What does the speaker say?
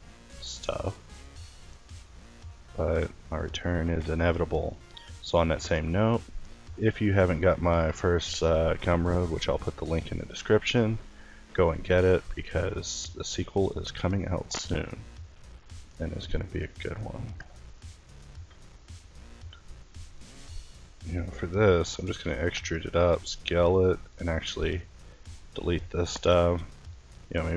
stuff, but my return is inevitable. So on that same note, if you haven't got my first Gumroad, which I'll put the link in the description, go and get it, because the sequel is coming out soon and it's going to be a good one. You know, for this, I'm just going to extrude it up, scale it, and actually delete this stuff. You know, maybe